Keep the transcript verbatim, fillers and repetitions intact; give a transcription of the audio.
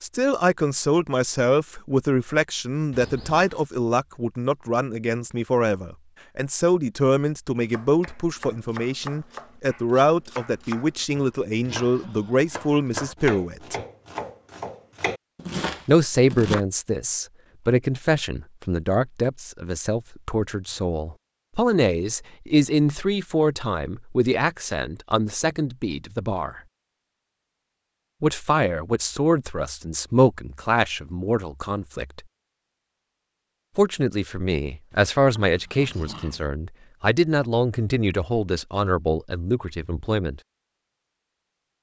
Still I consoled myself with the reflection that the tide of ill luck would not run against me forever, and so determined to make a bold push for information at the rout of that bewitching little angel, the graceful Missus Pirouette. No saber dance this, but a confession from the dark depths of a self-tortured soul. Polonaise is in three four time with the accent on the second beat of the bar. What fire, what sword thrust and smoke and clash of mortal conflict! Fortunately for me, as far as my education was concerned, I did not long continue to hold this honorable and lucrative employment.